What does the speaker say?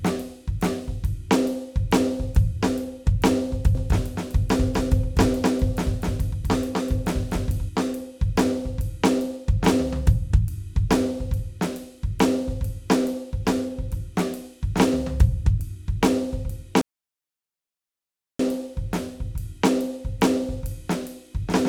(no speech)